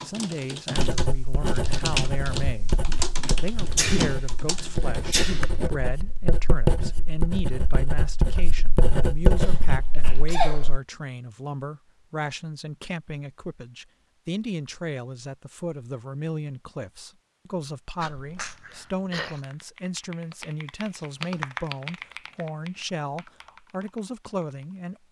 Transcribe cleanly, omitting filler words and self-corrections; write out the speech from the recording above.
Some days after we learn how they are made, they are prepared of goat's flesh, bread, and turnips, and kneaded by mastication. The mules are packed, and away goes our train of lumber, rations, and camping equipage. The Indian Trail is at the foot of the Vermilion Cliffs. Articles of pottery, stone implements, instruments, and utensils made of bone, horn, shell, articles of clothing, and